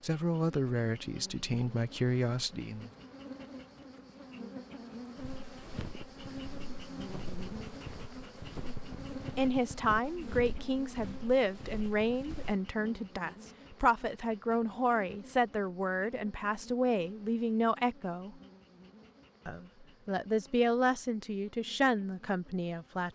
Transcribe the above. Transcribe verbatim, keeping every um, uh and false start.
Several other rarities detained my curiosity. In his time, great kings had lived and reigned and turned to dust. Prophets had grown hoary, said their word, and passed away, leaving no echo. Let this be a lesson to you to shun the company of flatterers.